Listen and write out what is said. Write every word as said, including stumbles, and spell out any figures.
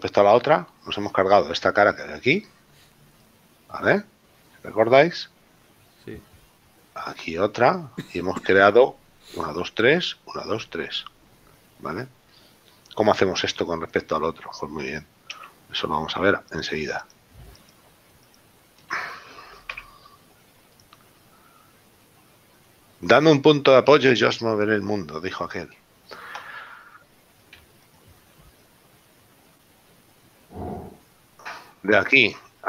respecto a la otra, nos hemos cargado esta cara que hay aquí. ¿Vale? ¿Recordáis? Sí. Aquí otra. Y hemos creado una, dos, tres, una, dos, tres. ¿Vale? ¿Cómo hacemos esto con respecto al otro? Pues muy bien. Eso lo vamos a ver enseguida. Dando un punto de apoyo, yo os moveré el mundo, dijo aquel. De aquí